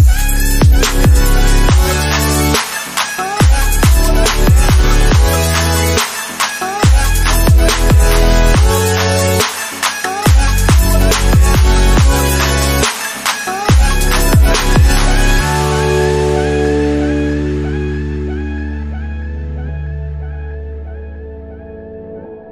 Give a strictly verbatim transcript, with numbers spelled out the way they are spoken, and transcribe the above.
(no speech)